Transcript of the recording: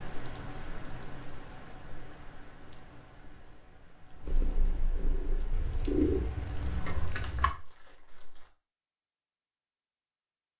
(no speech)